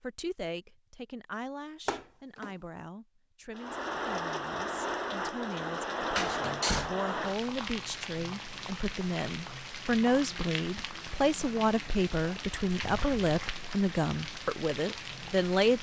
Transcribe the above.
For toothache, take an eyelash, an eyebrow, trimmings of the fingernails, and toenails of the patient. Bore a hole in a beech tree and put them in. For nosebleed, place a wad of paper between the upper lip and the gum with it, then lay it